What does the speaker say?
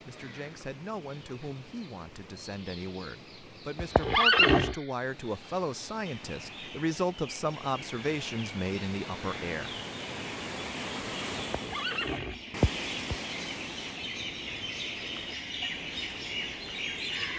Mr. Jenks had no one to whom he wanted to send any word, but Mr. Parker wished to wire to a fellow scientist the result of some observations made in the upper air.